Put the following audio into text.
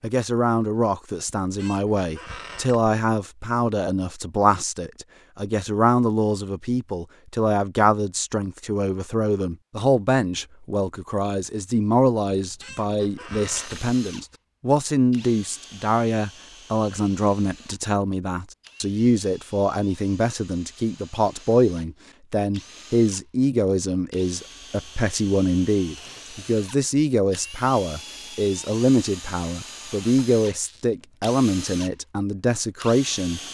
I get around a rock that stands in my way, till I have powder enough to blast it. I get around the laws of a people, till I have gathered strength to overthrow them. The whole bench, Welcker cries, is demoralised by this dependence. What induced Daria Alexandrovna to tell me that? To use it for anything better than to keep the pot boiling, then his egoism is a petty one indeed. Because this egoist power is a limited power, but the egoistic element in it and the desecration